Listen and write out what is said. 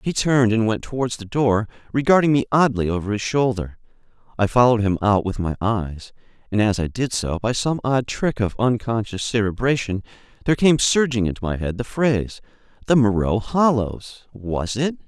He turned and went towards the door, regarding me oddly over his shoulder. I followed him out with my eyes, and as I did so, by some odd trick of unconscious cerebration, there came surging into my head the phrase, "The Moreau Hollows." Was it?